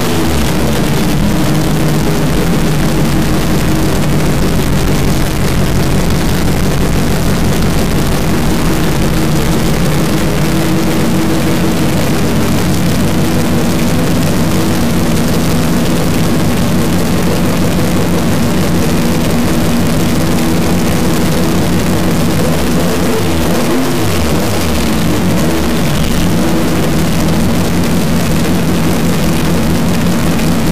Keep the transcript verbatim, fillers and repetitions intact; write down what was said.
(no speech)